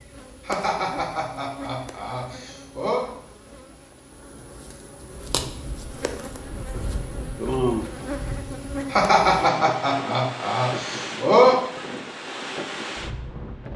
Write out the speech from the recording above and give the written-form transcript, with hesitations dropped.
Oh.